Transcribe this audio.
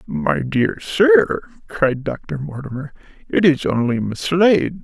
"My dear sir," cried Dr. Mortimer, "it is only Miss Slade."